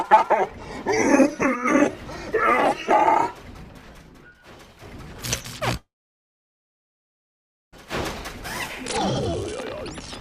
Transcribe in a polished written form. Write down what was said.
(no speech)